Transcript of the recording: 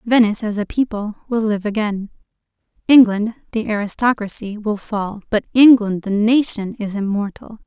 Venice as a people will live again. England, the aristocracy, will fall, but England, the nation, is immortal.